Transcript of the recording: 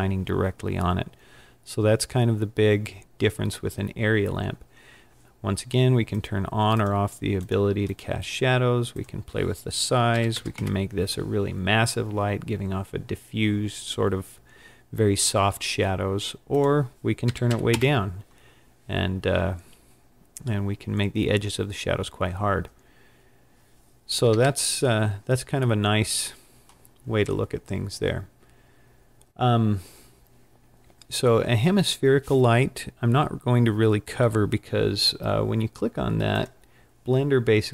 shining directly on it. So that's kind of the big difference with an area lamp. Once again, we can turn on or off the ability to cast shadows. We can play with the size. We can make this a really massive light, giving off a diffused sort of very soft shadows, or we can turn it way down, and we can make the edges of the shadows quite hard. So that's kind of a nice way to look at things there. So a hemispherical light, I'm not going to really cover, because when you click on that, Blender basically